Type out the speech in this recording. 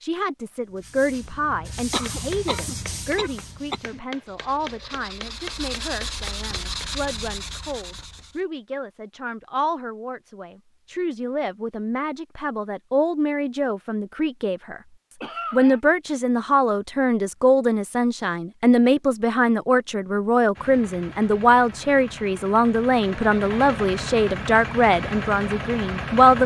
She had to sit with Gertie Pie, and she hated it. Gertie squeaked her pencil all the time, and it just made her, Diana's, blood run cold. Ruby Gillis had charmed all her warts away. True's you live with a magic pebble that old Mary Jo from the creek gave her. When the birches in the hollow turned as golden as sunshine, and the maples behind the orchard were royal crimson, and the wild cherry trees along the lane put on the loveliest shade of dark red and bronzy green, while the